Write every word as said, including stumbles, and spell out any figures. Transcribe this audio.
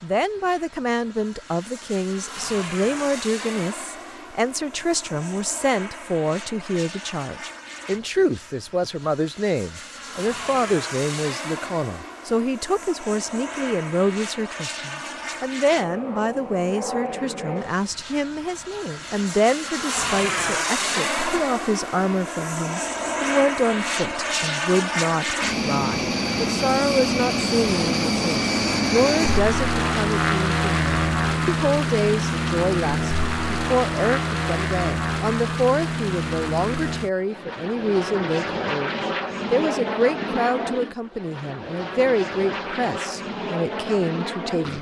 Then by the commandment of the kings Sir Blamor de Ganys and Sir Tristram were sent for to hear the charge. In truth, this was her mother's name, and her father's name was Lyconel. So he took his horse meekly and rode with Sir Tristram. And then, by the way, Sir Tristram asked him his name. And then, for despite, Sir Ector put off his armour from him, and went on foot, and would not ride. But sorrow is not seemly in the king, nor does it become a king to him. Two whole days of joy lasted, before Eric had gone away. On the fourth he would no longer tarry for any reason they could urge. There was a great crowd to accompany him, and a very great press when it came to take him.